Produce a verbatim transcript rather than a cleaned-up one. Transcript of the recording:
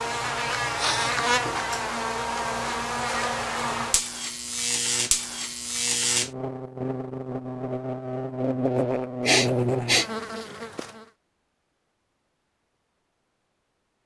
(no speech)